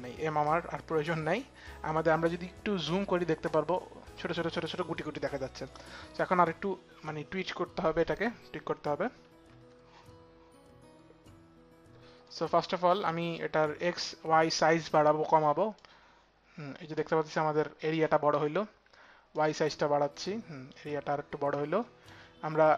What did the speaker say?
নেই, আমার আর প্রয়োজন নাই আমাদের। আমরা যদি একটু জুম করি দেখতে পারবো ছোট ছোট ছোট ছোট গুটি গুটি দেখা যাচ্ছে। তো এখন আর একটু মানে টুইট করতে হবে, এটাকে টুইট করতে হবে। সো ফার্স্ট অফ অল আমি এটার এক্স ওয়াই সাইজ বাড়াবো কমাবো। এই যে দেখতে পাচ্ছি আমাদের এরিয়াটা বড় হইলো, ওয়াই সাইজটা বাড়াচ্ছি, এরিয়াটা আর একটু বড় হইলো। আমরা